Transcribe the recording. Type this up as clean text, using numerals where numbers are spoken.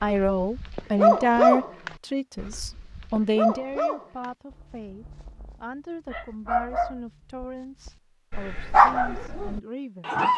I wrote an entire treatise on the interior path of faith under the comparison of torrents, of streams and rivers.